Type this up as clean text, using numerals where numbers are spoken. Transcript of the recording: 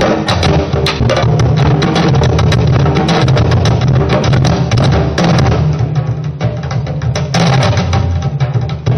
(no speech)